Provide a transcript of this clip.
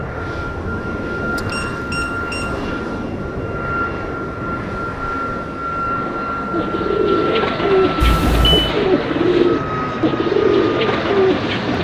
(no speech)